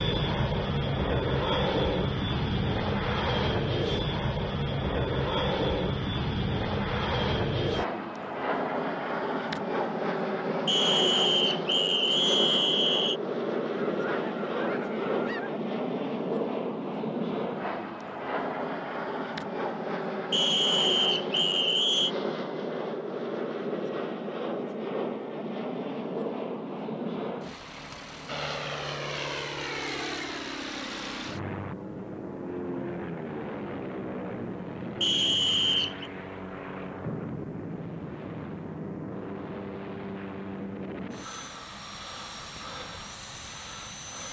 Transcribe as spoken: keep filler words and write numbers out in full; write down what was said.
(no speech)